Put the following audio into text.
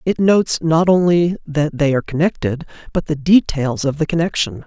It notes not only that they are connected, but the details of the connection.